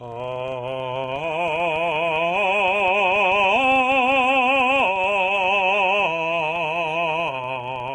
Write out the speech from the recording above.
(no speech)